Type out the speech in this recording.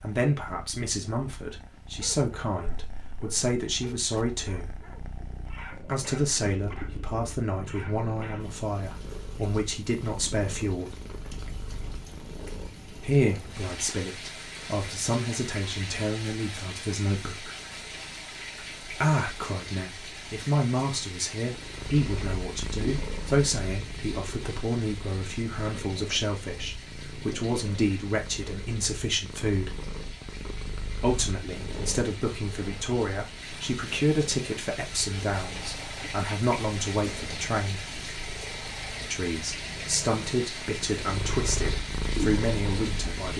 And then perhaps Mrs. Mumford, she's so kind, would say that she was sorry too. As to the sailor, he passed the night with one eye on the fire, on which he did not spare fuel. "Here," cried Spilett, after some hesitation tearing a leaf out of his notebook. "Ah," cried Ned, "if my master was here, he would know what to do." So saying, he offered the poor negro a few handfuls of shellfish, which was indeed wretched and insufficient food. Ultimately, instead of booking for Victoria, she procured a ticket for Epsom Downs, and had not long to wait for the train. Trees, stunted, bittered and twisted through many a winter by the